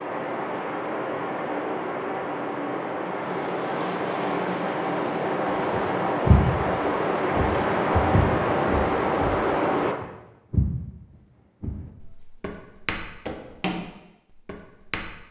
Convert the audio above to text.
(no speech)